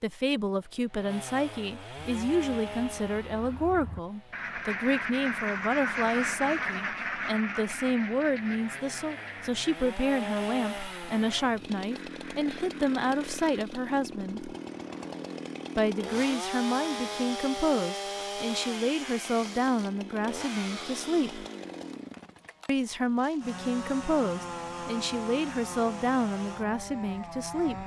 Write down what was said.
The fable of Cupid and Psyche is usually considered allegorical. The Greek name for a butterfly is Psyche, and the same word means the soul. So she prepared her lamp and a sharp knife and hid them out of sight of her husband. By degrees her mind became composed, and she laid herself down on the grassy bank to sleep. Her mind became composed, and she laid herself down on the grassy bank to sleep.